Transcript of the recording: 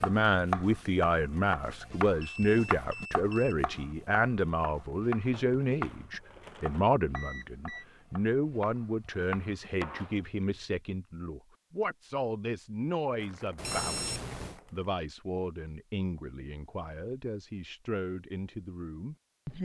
The man with the iron mask was no doubt a rarity and a marvel in his own age. In modern London, no one would turn his head to give him a second look. "What's all this noise about?" the Vice Warden angrily inquired as he strode into the room.